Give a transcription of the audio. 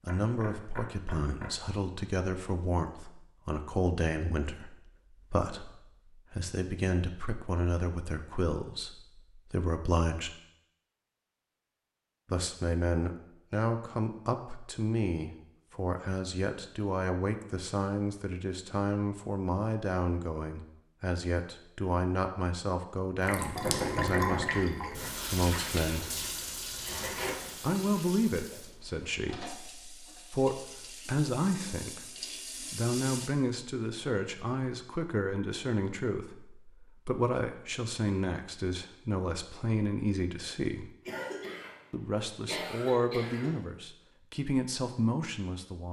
A number of porcupines huddled together for warmth on a cold day in winter, but as they began to prick one another with their quills, they were obliged. Thus may men now come up to me, for as yet do I await the signs that it is time for my down-going. As yet do I not myself go down, as I must do amongst men. I well believe it, said she, for, as I think, thou now bringest to the search eyes quicker in discerning truth. But what I shall say next is no less plain and easy to see. The restless orb of the universe, keeping itself motionless the while.